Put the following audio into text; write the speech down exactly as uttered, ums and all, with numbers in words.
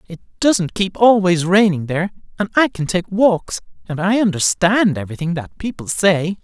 It doesn't keep always raining there, and I can take walks, and I understand everything that people say.